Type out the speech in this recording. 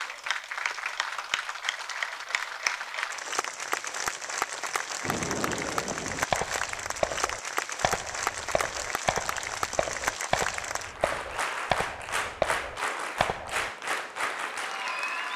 (no speech)